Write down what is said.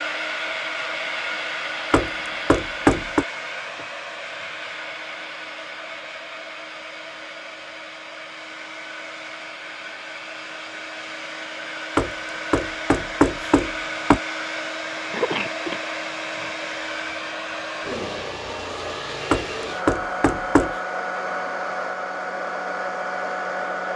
(no speech)